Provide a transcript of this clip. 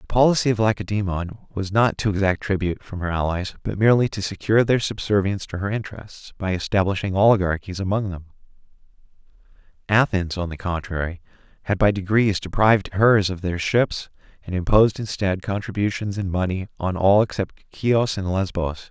The policy of Lacedaemon was not to exact tribute from her allies, but merely to secure their subservience to her interests by establishing oligarchies among them. Athens, on the contrary, had by degrees deprived hers of their ships and imposed instead contributions in money on all except Chios and Lesbos,